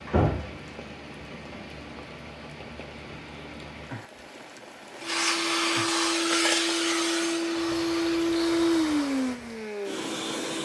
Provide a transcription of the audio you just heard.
(no speech)